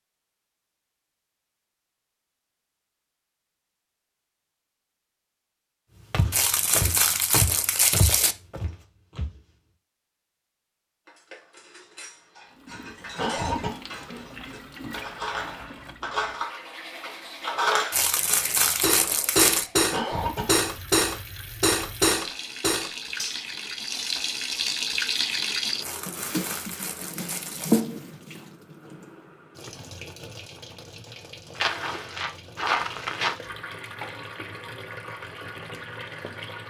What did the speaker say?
(no speech)